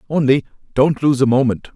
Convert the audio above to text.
Only don't lose a moment.